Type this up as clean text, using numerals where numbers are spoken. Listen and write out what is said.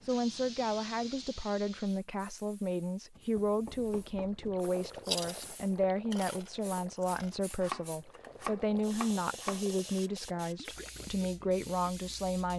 So when Sir Galahad was departed from the Castle of Maidens, he rode till he came to a waste forest, and there he met with Sir Launcelot and Sir Percival. But they knew him not, for he was new disguised. To me great wrong to slay mine